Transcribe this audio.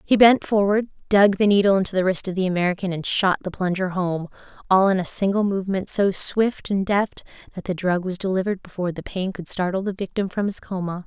He bent forward, dug the needle into the wrist of the American, and shot the plunger home, all in a single movement so swift and deft that the drug was delivered before the pain could startle the victim from his coma.